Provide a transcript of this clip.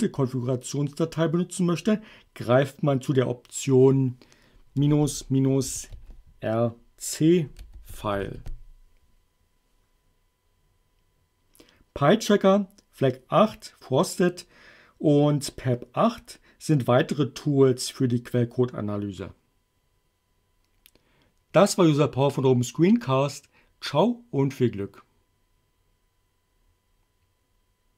Konfigurationsdatei benutzen möchte, greift man zu der Option -rc-File. PyTracker, FLAG8, Frosted und PEP8 sind weitere Tools für die Quellcode-Analyse. Das war User Power von Open Screencast. Ciao und viel Glück!